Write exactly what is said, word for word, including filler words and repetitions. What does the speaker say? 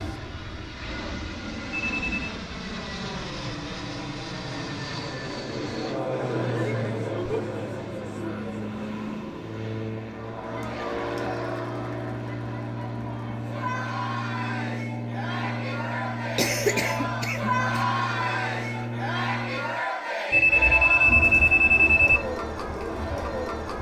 (no speech)